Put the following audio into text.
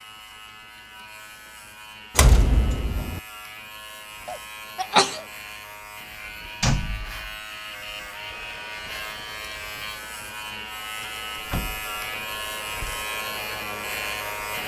(no speech)